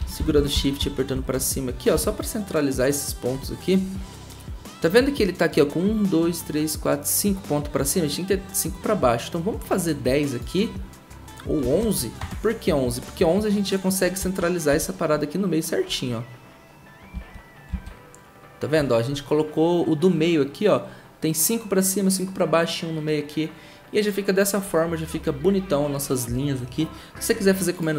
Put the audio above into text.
segurando Shift e apertando para cima aqui, ó, só para centralizar esses pontos aqui. Tá vendo que ele tá aqui, ó, com 1, 2, 3, 4, 5 pontos para cima? A gente tem que ter 5 para baixo. Então vamos fazer 10 aqui, ou 11. Por que 11? Porque 11 a gente já consegue centralizar essa parada aqui no meio certinho, ó. Tá vendo? Ó, a gente colocou o do meio aqui, ó. Tem 5 para cima, 5 para baixo e 1 no meio aqui. E aí já fica dessa forma, já fica bonitão nossas linhas aqui. Se você quiser fazer com menos